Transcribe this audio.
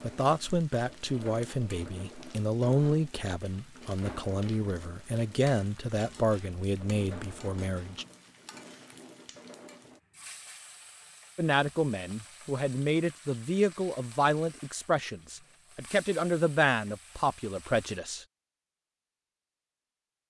But thoughts went back to wife and baby in the lonely cabin on the Columbia River, and again to that bargain we had made before marriage. Fanatical men who had made it the vehicle of violent expressions had kept it under the ban of popular prejudice.